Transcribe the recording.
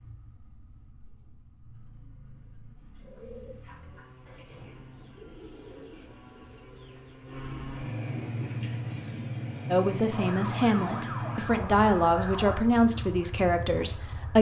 With the famous Hamlet, different dialogues which are pronounced for these characters.